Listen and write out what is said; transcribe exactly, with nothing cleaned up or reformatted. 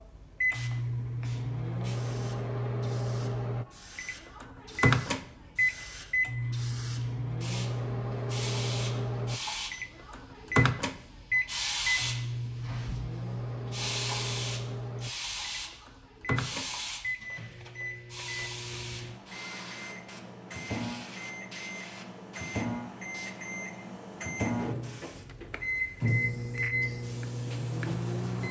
(no speech)